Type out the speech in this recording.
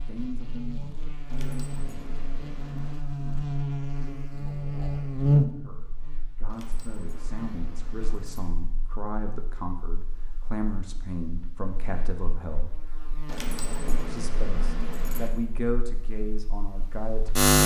Stains of the water. God's throat sounding its grisly song, cry of the conquered, clamorous pain from captive of hell. Suspense, that we go to gaze on our guide